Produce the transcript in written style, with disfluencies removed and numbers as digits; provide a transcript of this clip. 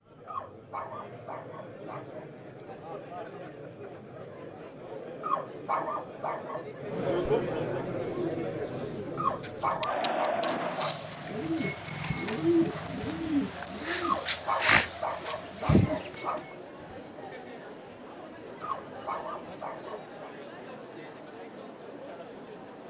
(no speech)